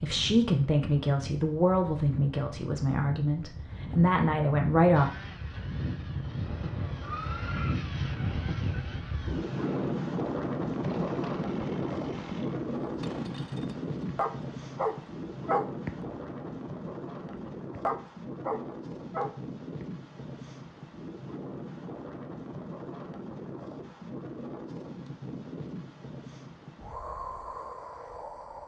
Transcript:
If she can think me guilty, the world will think me guilty, was my argument. And that night I went right off.